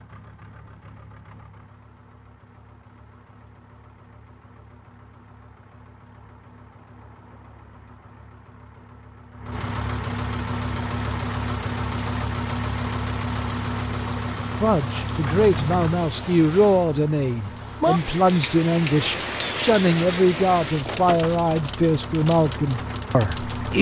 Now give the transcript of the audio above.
Fudge, the great Maunowski, roared amain, and plunged in anguish, shunning every dart of fire-eyed, fierce Grimalkin.